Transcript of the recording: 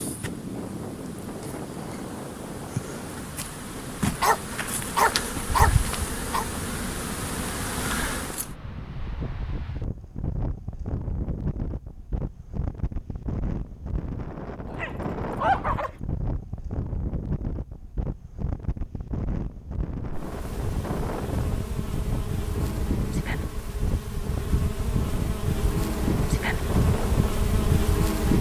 (no speech)